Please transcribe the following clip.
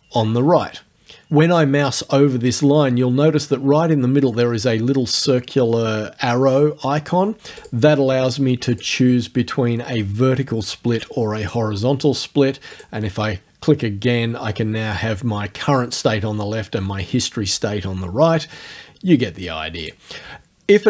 on the right. When I mouse over this line, you'll notice that right in the middle there is a little circular arrow icon. That allows me to choose between a vertical split or a horizontal split, and if I click again, I can now have my current state on the left and my history state on the right. You get the idea. If